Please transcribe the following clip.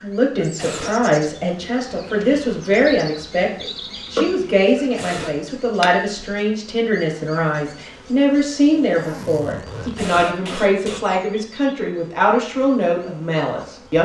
I looked in surprise at Chestel, for this was very unexpected. She was gazing at my face with the light of a strange tenderness in her eyes, never seen there before. He could not even praise the flag of his country without a shrill note of malice.